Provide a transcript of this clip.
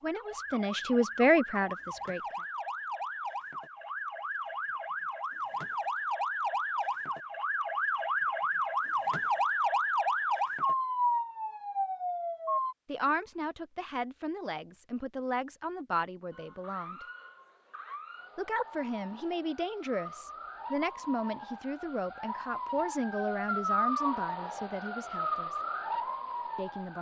When it was finished, he was very proud of this great craft. The arms now took the head from the legs and put the legs on the body where they belonged. Look out for him, he may be dangerous. The next moment he threw the rope and caught poor Zingle around his arms and body so that he was helpless. Shaking the